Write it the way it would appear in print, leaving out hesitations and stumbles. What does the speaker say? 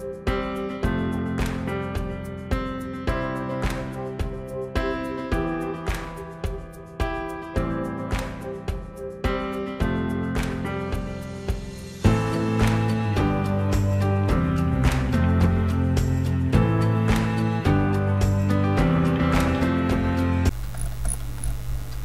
(no speech)